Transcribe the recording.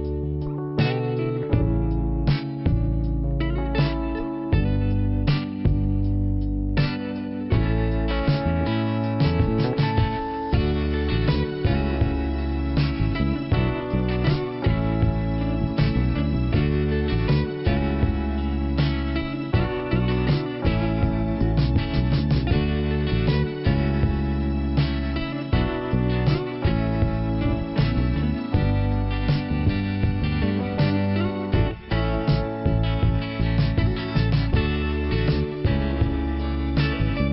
(no speech)